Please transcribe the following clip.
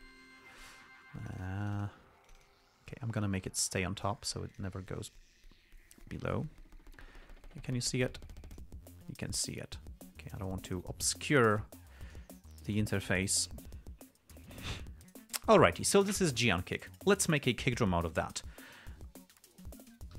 Okay, I'm gonna make it stay on top so it never goes below. Can you see it? You can see it. Okay, I don't want to obscure the interface. Alrighty, so this is Giankick. Let's make a kick drum out of that.